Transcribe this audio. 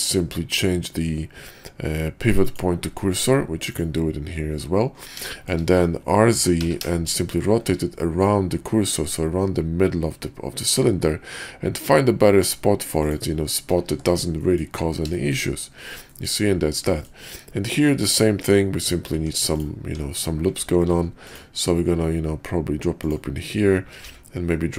simply change the pivot point to cursor, which you can do it in here as well, and then RZ, and simply rotate it around the cursor, so around the middle of the cylinder, and find a better spot for it, you know, spot that doesn't really cause any issues. You see, and that's that. And here the same thing, we simply need some, you know, some loops going on, so we're gonna, you know, probably drop a loop in here, and maybe drop